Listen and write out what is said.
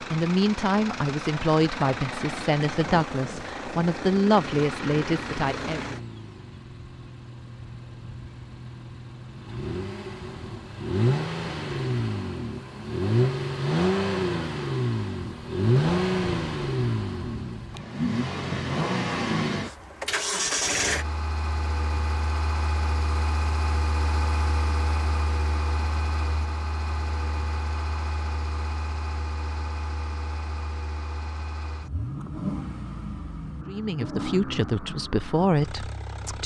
In the meantime, I was employed by Mrs. Senator Douglas, one of the loveliest ladies that I ever... of the future that was before it.